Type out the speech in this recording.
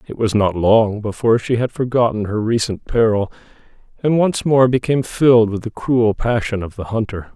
It was not long before she had forgotten her recent peril, and once more became filled with the cruel passion of the hunter.